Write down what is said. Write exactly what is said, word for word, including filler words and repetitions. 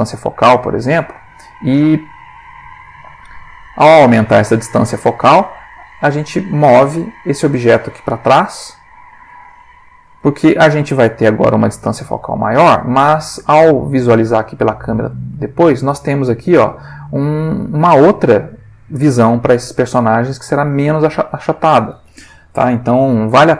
distância focal, por exemplo, e ao aumentar essa distância focal, a gente move esse objeto aqui para trás, porque a gente vai ter agora uma distância focal maior, mas ao visualizar aqui pela câmera depois, nós temos aqui ó, um, uma outra visão para esses personagens que será menos achatada. Tá? Então vale a